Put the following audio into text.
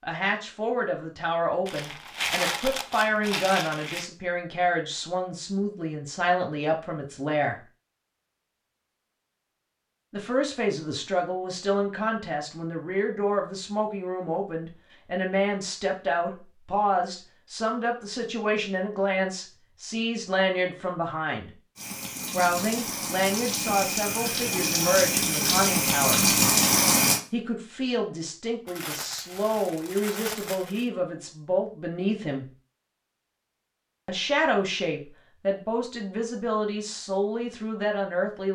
A hatch forward of the tower opened, and a quick-firing gun on a disappearing carriage swung smoothly and silently up from its lair. The first phase of the struggle was still in contest when the rear door of the smoking room opened, and a man stepped out, paused, summed up the situation in a glance, seized Lanyard from behind. Rousing, Lanyard saw several figures emerge from the conning tower. He could feel distinctly the slow, irresistible heave of its bulk beneath him. A shadow shape that boasted visibility solely through that unearthly